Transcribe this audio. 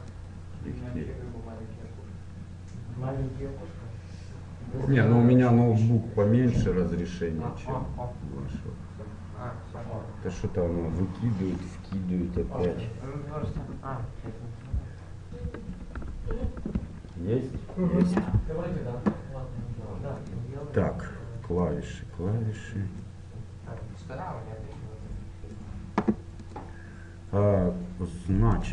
Не, ну у меня ноутбук поменьше разрешения, чем вашего. Это что-то оно выкидывает, вкидывает опять. Есть? Есть. Так, клавиши. Значит.